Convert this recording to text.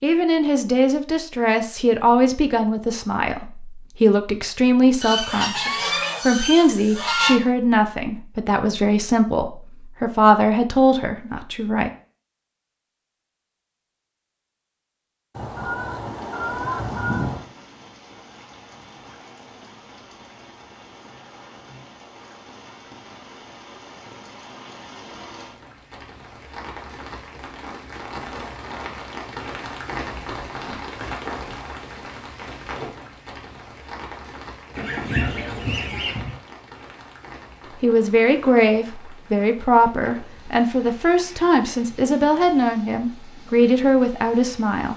Even in his days of distress, he had always begun with a smile. He looked extremely self-conscious. From Pansy, she heard nothing, but that was very simple. Her father had told her not to write. He was very grave, very proper, and for the first time since Isabelle had known him, greeted her without a smile.